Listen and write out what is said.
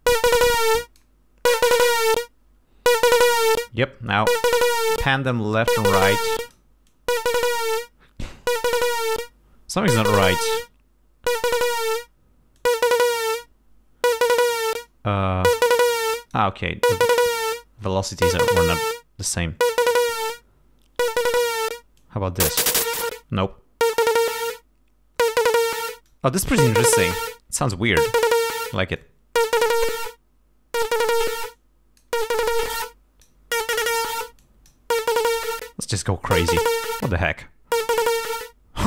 Yep, now pan them left and right. Something's not right. Okay, the velocities were not the same. How about this? Nope. Oh, this is pretty interesting. It sounds weird. I like it. Let's just go crazy. What the heck?